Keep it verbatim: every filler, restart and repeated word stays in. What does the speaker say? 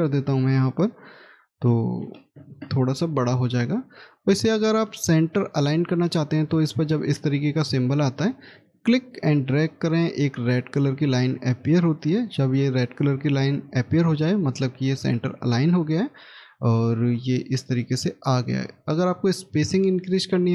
कर देता हूँ मैं यहाँ पर, तो थोड़ा सा बड़ा हो जाएगा। वैसे अगर आप सेंटर अलाइन करना चाहते हैं तो इस पर जब इस तरीके का सिंबल आता है, क्लिक एंड ड्रैग करें, एक रेड कलर की लाइन अपीयर होती है। जब ये रेड कलर की लाइन अपीयर हो जाए मतलब कि ये सेंटर अलाइन हो गया है और ये इस तरीके से आ गया है। अगर आपको स्पेसिंग इंक्रीज करनी है